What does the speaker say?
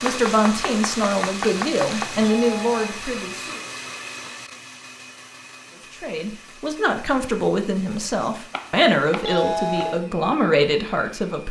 Mr. Bonteen snarled a good deal, and the new Lord Privy Seal of Trade was not comfortable within himself. Manner of ill to the agglomerated hearts of a